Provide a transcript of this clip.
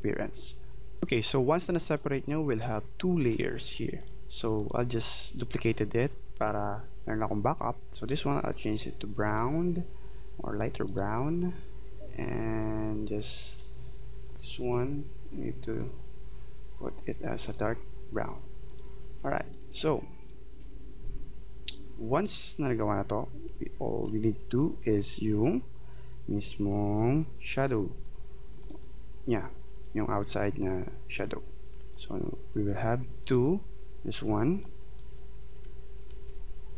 appearance. Okay, so once na na-separate nyo, we'll have 2 layers here. So I'll just duplicated it para meron akong backup. So this one, I'll change it to brown or lighter brown, and just this one, I need to put it as a dark brown. Alright, so once na nagawa na to, all we need to do is yung mismong shadow. Yeah, yung outside na shadow. So we will have 2, this one,